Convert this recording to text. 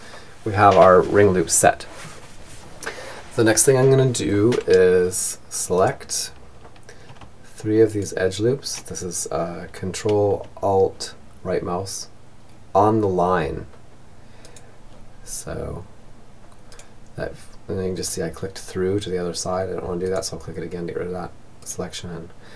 we have our ring loop set. The next thing I'm going to do is select 3 of these edge loops. This is Control Alt right mouse on the line. So that, and then you can just see I clicked through to the other side. I don't want to do that, so I'll click it again to get rid of that selection. And